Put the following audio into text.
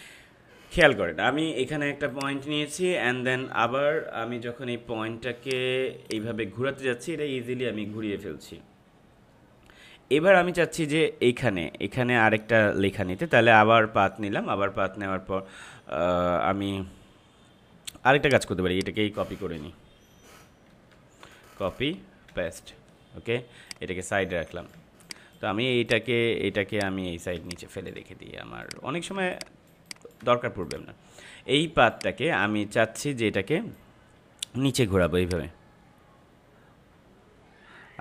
খেয়াল করেন আমি এখানে একটা পয়েন্ট নিয়েছি অ্যান্ড দেন আবার আমি যখন এই পয়েন্টটাকে এইভাবে ঘোরাতে যাচ্ছি এটা ইজিলি আমি ঘুরিয়ে ফেলছি। এবার আমি চাচ্ছি যে এখানে আরেকটা লেখা নিতে, তাহলে আবার পাথ নিলাম। আবার পাথ নেওয়ার পর আমি আরেকটা কাজ করতে পারি, এটাকেই কপি করে নিই, কপি পেস্ট, ওকে, এটাকে সাইডে রাখলাম। তো আমি এইটাকে আমি এই সাইড নিচে ফেলে রেখে দিই, আমার অনেক সময় দরকার পড়বে না। এই পাথটাকে আমি চাচ্ছি যে এটাকে নিচে ঘোরাবো এইভাবে।